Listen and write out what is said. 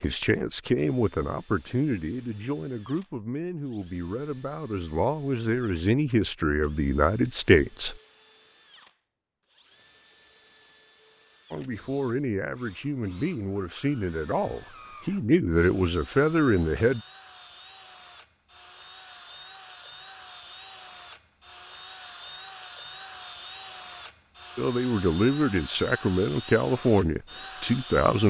His chance came with an opportunity to join a group of men who will be read about as long as there is any history of the United States. Long before any average human being would have seen it at all, he knew that it was a feather in the head. So they were delivered in Sacramento, California, 2000.